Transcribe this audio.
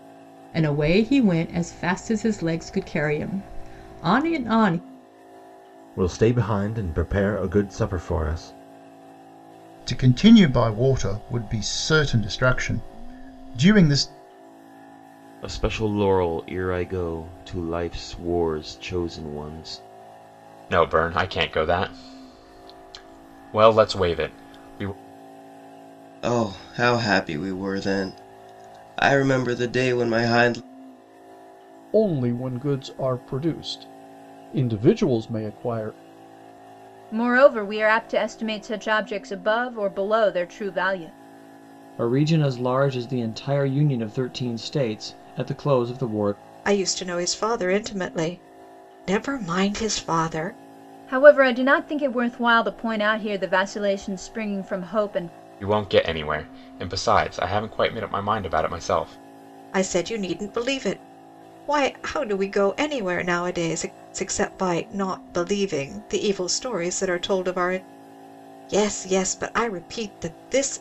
And away he went as fast as his legs could carry him. On and on. "We'll stay behind and prepare a good supper for us." To continue by water would be certain destruction. During this, "A special laurel ere I go to life's war's chosen ones." "No, Bern, I can't go that." "Well, let's wave it." Oh, how happy we were then. I remember the day when my hind... Only when goods are produced. Individuals may acquire. Moreover, we are apt to estimate such objects above or below their true value. A region as large as the entire Union of 13 states at the close of the war. I used to know his father intimately. Never mind his father. However, I do not think it worthwhile to point out here the vacillations springing from hope and... You won't get anywhere. And besides, I haven't quite made up my mind about it myself. I said you needn't believe it. Why, how do we go anywhere nowadays except by not believing the evil stories that are told of our... Yes, but I repeat that this